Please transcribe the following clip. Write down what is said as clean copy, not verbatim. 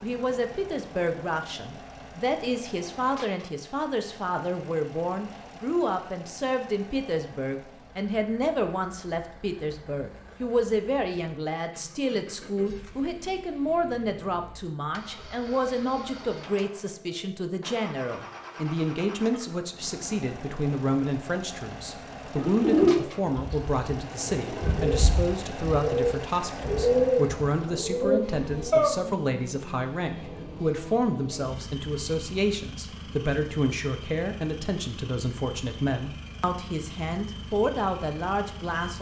He was a Petersburg Russian. That is, his father and his father's father were born, grew up and served in Petersburg, and had never once left Petersburg. He was a very young lad, still at school, who had taken more than a drop too much and was an object of great suspicion to the general. In the engagements which succeeded between the Roman and French troops, the wounded of the former were brought into the city and disposed throughout the different hospitals, which were under the superintendence of several ladies of high rank, who had formed themselves into associations, the better to ensure care and attention to those unfortunate men. Out his hand, poured out a large glass